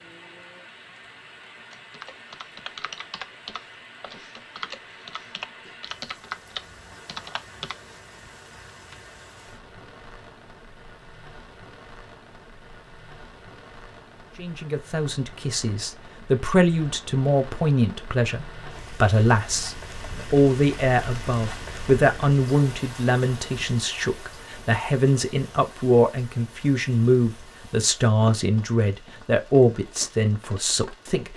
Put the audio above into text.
Changing 1,000 kisses, the prelude to more poignant pleasure. But alas, all the air above, with their unwonted lamentations shook, the heavens in uproar and confusion moved, the stars in dread their orbits then forsook. Think